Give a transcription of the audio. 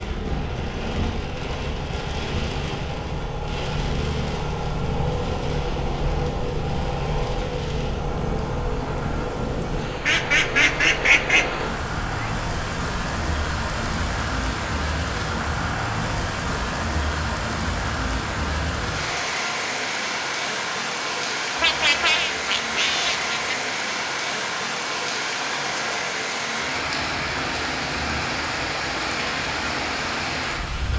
(no speech)